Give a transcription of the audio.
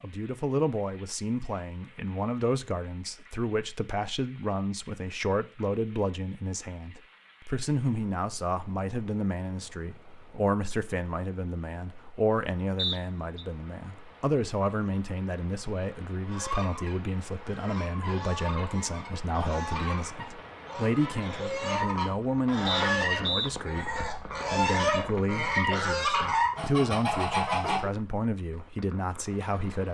A beautiful little boy was seen playing in one of those gardens through which the passage runs with a short, loaded bludgeon in his hand. The person whom he now saw might have been the man in the street, or Mr. Finn might have been the man, or any other man might have been the man. Others, however, maintained that in this way a grievous penalty would be inflicted on a man who, by general consent, was now held to be innocent. Lady Cantrip, in whom no woman in London was more discreet, and been equally enthusiastic. To his own future, from his present point of view, he did not see how he could